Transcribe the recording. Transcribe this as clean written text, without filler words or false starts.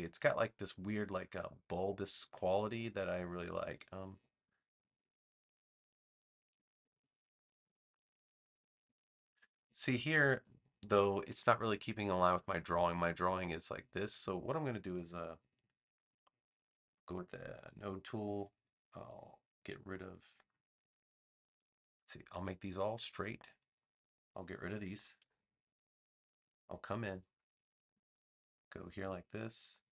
It's got like this weird like bulbous quality that I really like. See here, though, it's not really keeping in line with my drawing. My drawing is like this. So what I'm going to do is go with the node tool. I'll get rid of, let's see, I'll make these all straight. I'll get rid of these. I'll come in, go here like this,